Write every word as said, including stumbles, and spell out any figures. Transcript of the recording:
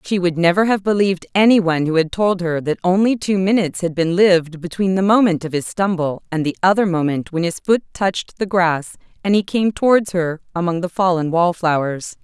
She would never have believed anyone who had told her that only two minutes had been lived between the moment of his stumble and the other moment when his foot touched the grass and he came towards her among the fallen wallflowers.